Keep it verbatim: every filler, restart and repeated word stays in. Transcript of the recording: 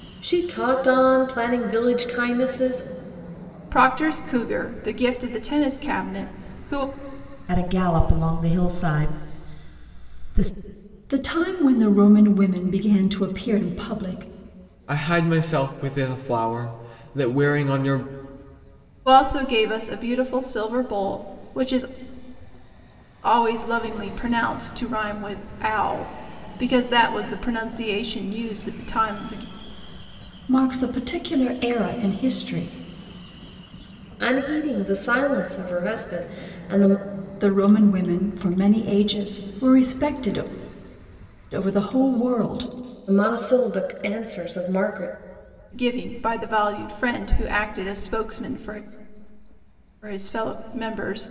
She talked on, planning village kindnesses. Proctor's cougar, the gift of the tennis cabinet, who at a gallop along the hillside. The, the time when the Roman women began to appear in public. I hide myself within a flower, that wearing on your... Who also gave us a beautiful silver bowl, which is always lovingly pronounced to rhyme with owl, because that was the pronunciation used at the time of the... Marks a particular era in history. Unheeding the silence of her husband, and the... The Roman women, for many ages, were respected over the whole world. The monosyllabic answers of Margaret. Giving by the valued friend who acted as spokesman for, for his fellow members.